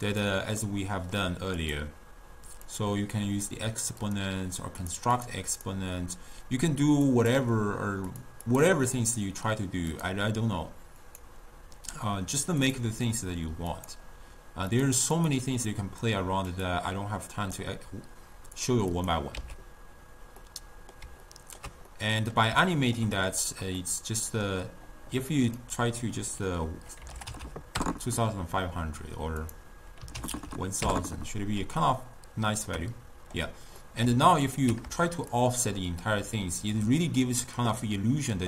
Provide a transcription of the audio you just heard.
that as we have done earlier. So you can use the exponent or construct exponent. You can do whatever things that you try to do. I don't know. Just to make the things that you want. There are so many things that you can play around that I don't have time to show you one by one. And by animating that, it's just if you try to just 2,500 or 1,000 should be a kind of nice value. Yeah. And now if you try to offset the entire things, it really gives kind of illusion that